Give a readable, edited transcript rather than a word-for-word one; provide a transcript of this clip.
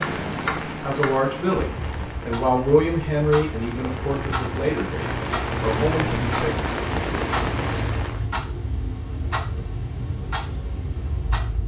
has a large village, and while William Henry and even a fortress of later date are only to be taken